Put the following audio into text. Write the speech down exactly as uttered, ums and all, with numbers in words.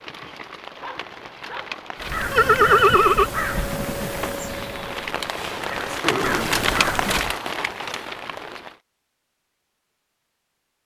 (no speech)